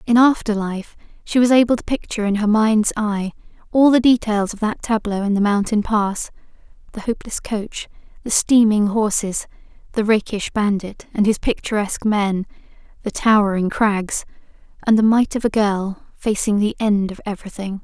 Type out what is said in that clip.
In afterlife, she was able to picture in her mind's eye all the details of that tableau in the mountain pass, the hopeless coach, the steaming horses, the rakish bandit and his picturesque men, the towering crags, and the might of a girl facing the end of everything.